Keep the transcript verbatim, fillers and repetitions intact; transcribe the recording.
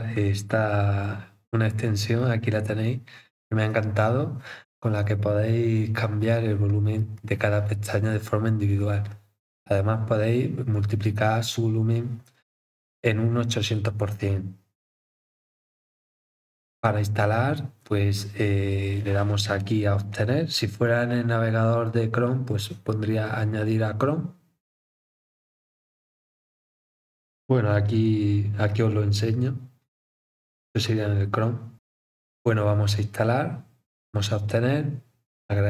está una extensión, aquí la tenéis, que me ha encantado, con la que podéis cambiar el volumen de cada pestaña de forma individual. Además podéis multiplicar su volumen en un ochocientos por ciento. Para instalar, pues eh, le damos aquí a obtener. Si fuera en el navegador de Chrome, pues pondría añadir a Chrome. Bueno, aquí, aquí os lo enseño. Esto sería en el Chrome. Bueno, vamos a instalar, vamos a obtener.